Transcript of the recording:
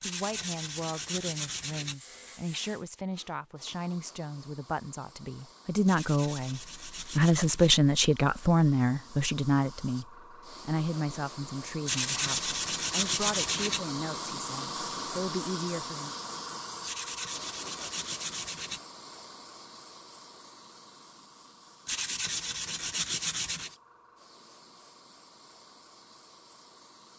His white hands were all glittering with rings, and his shirt was finished off with shining stones where the buttons ought to be. I did not go away. I had a suspicion that she had got Thorn there, though she denied it to me, and I hid myself in some trees near the house. I have brought it chiefly in notes, he said. It would be easier for him.